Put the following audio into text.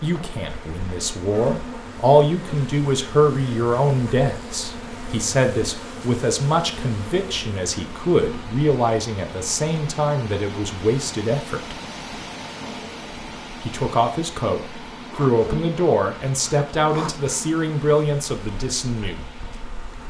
You can't win this war. All you can do is hurry your own deaths. He said this with as much conviction as he could, realizing at the same time that it was wasted effort. He took off his coat, threw open the door, and stepped out into the searing brilliance of the distant moon.